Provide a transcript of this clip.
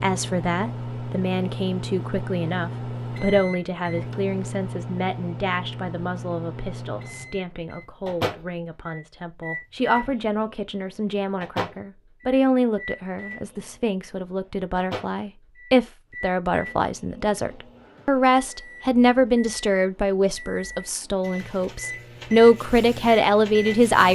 As for that, the man came to quickly enough, but only to have his clearing senses met and dashed by the muzzle of a pistol, stamping a cold ring upon his temple. She offered General Kitchener some jam on a cracker, but he only looked at her as the Sphinx would have looked at a butterfly, if there are butterflies in the desert. Her rest had never been disturbed by whispers of stolen copes. No critic had elevated his